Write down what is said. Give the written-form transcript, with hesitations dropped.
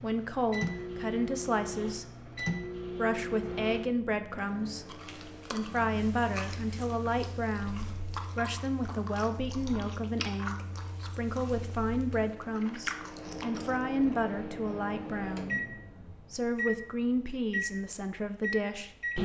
When cold, cut into slices, brush with egg and breadcrumbs, and fry in butter until a light brown. Brush them with the well-beaten yolk of an egg, sprinkle with fine breadcrumbs, and fry in butter to a light brown. Serve with green peas in the center of the dish.